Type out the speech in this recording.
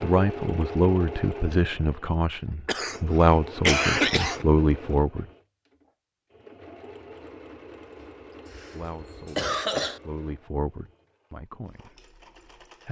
The rifle was lowered to a position of caution and allowed soldiers to move slowly forward. My coin.